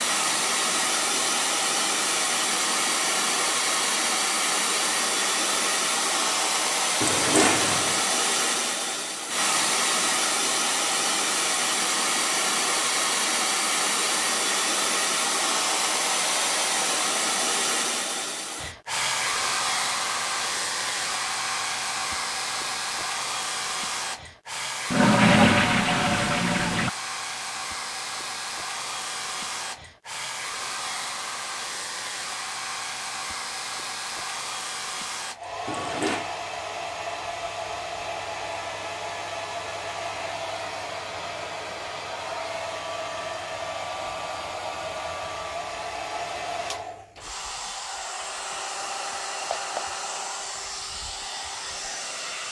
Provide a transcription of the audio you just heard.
(no speech)